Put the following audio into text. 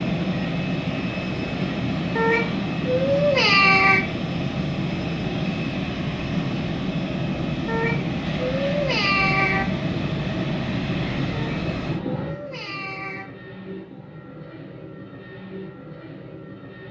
(no speech)